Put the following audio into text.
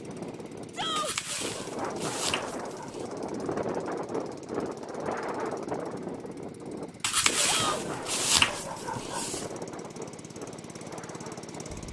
(no speech)